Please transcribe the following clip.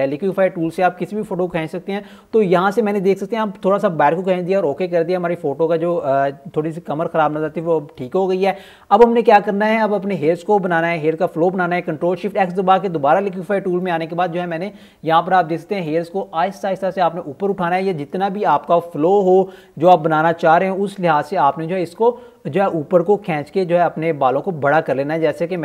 Liquefy tool से आप किसी भी फोटो को खींच सकते हैं। तो यहाँ से मैंने देख सकते हैं आप थोड़ा सा बाहर को खींच दिया और ओके कर दिया, हमारी फोटो का जो थोड़ी सी कमर खराब नजर आती है वो ठीक हो गई है। अब हमने क्या करना है, अब अपने हेयर्स को बनाना है, हेयर का फ्लो बनाना है। Ctrl+Shift+X दबा के दोबारा लिक्विफाई टूल में आने के बाद जो है मैंने यहाँ पर आप देख सकते हैं हेयर्स को आहिस्ता आहिस्ता से आपने ऊपर उठाना है। ये जितना भी आपका फ्लो हो जो आप बनाना चाह रहे हैं उस लिहाज से आपने जो है इसको जो है ऊपर को खींच के जो है अपने बालों को बड़ा कर लेना है। जैसे कि